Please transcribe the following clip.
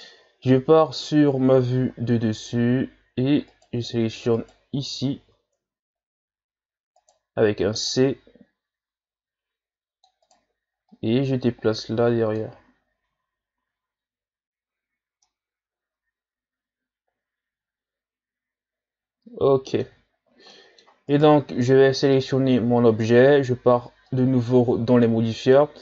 Je pars sur ma vue de dessus et je sélectionne ici avec un C et je déplace là derrière. Ok. Et donc je vais sélectionner mon objet, je pars de nouveau dans les modifiers